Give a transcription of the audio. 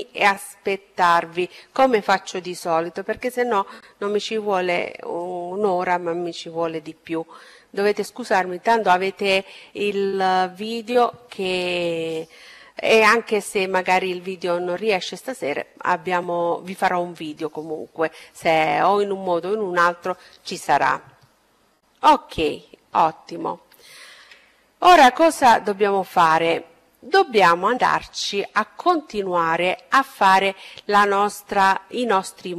e aspettarvi come faccio di solito, perché se no non mi ci vuole un'ora ma mi ci vuole di più. Dovete scusarmi, tanto avete il video che, e anche se magari il video non riesce stasera, vi farò un video comunque, se o in un modo o in un altro ci sarà. Ok, ottimo. Ora cosa dobbiamo fare? Dobbiamo andarci a continuare a fare i nostri